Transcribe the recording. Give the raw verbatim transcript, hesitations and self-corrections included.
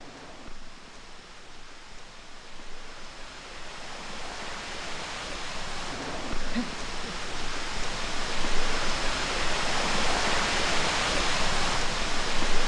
(no speech)